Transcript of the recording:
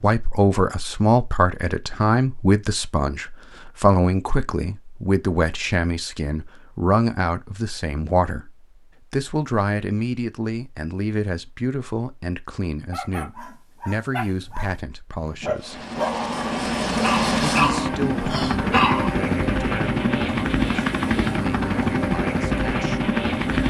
Wipe over a small part at a time with the sponge, following quickly with the wet chamois skin wrung out of the same water. This will dry it immediately and leave it as beautiful and clean as new. Never use patent polishes.